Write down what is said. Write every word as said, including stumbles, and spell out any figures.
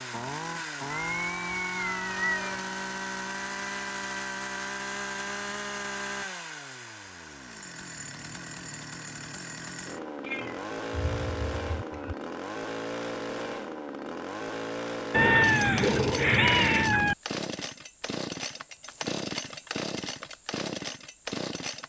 (no speech)